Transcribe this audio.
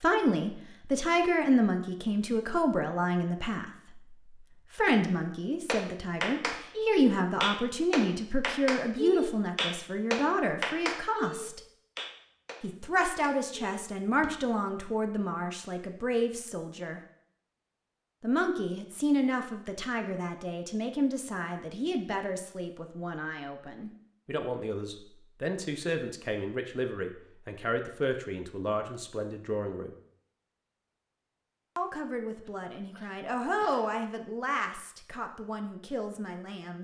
Finally, the tiger and the monkey came to a cobra lying in the path. "Friend monkey," said the tiger, "here you have the opportunity to procure a beautiful necklace for your daughter, free of cost." He thrust out his chest and marched along toward the marsh like a brave soldier. The monkey had seen enough of the tiger that day to make him decide that he had better sleep with one eye open. "We don't want the others." Then 2 servants came in rich livery and carried the fir tree into a large and splendid drawing room. All covered with blood, and he cried, "Oh ho! I have at last caught the one who kills my lambs."